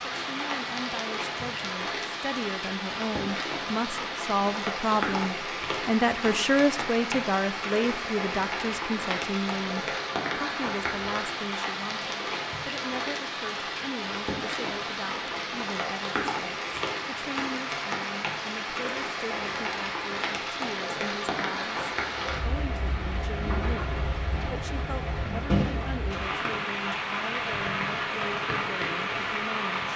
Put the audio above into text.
Clear and unbiased judgment, steadier than her own, must solve the problem, and that her surest way to Garth lay through the doctor's consulting room. Coffee was the last thing she wanted, but it never occurred to anyone to disobey the doctor, even at a distance. The train moved on, and the porter stood looking after it with tears in his eyes. Going to him Jane knew, but she felt utterly unable to arrange how or in what way her going could be managed.